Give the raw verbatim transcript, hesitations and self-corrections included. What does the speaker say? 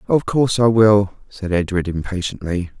"Of course I will," said Edred impatiently.